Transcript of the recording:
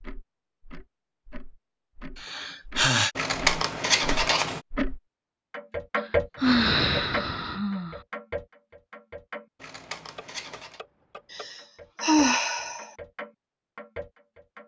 (no speech)